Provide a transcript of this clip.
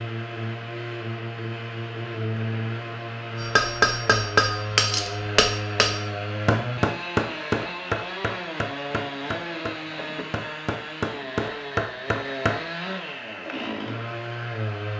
(no speech)